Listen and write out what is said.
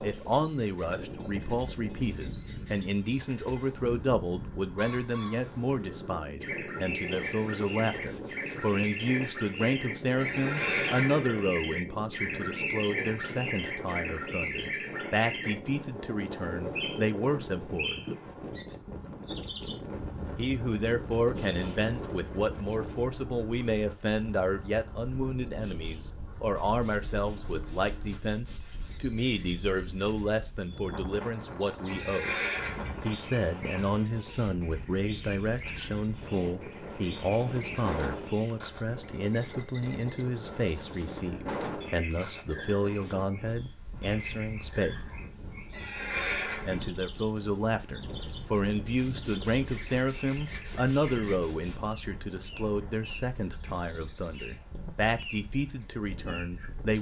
If on they rushed, repulse repeated, an indecent overthrow doubled would render them yet more despised, and to their foes a laughter, for in view stood rank of seraphim, another row in posture to displode their second time of thunder. Back defeated to return, they worse abhorred. He who therefore can invent with what more forcible we may offend our yet unwounded enemies, or arm ourselves with like defense, to me deserves no less than for deliverance what we owe. He said, and on his son with rays direct shone full, he all his father full expressed ineffably into his face received, and thus the filial Godhead answering spake. And to their foes a laughter, for in view stood rank of seraphim, another row in posture to displode their second tire of thunder. Back defeated to return, they